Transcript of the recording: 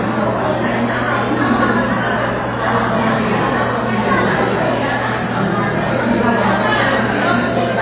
(no speech)